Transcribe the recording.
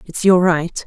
It's your right.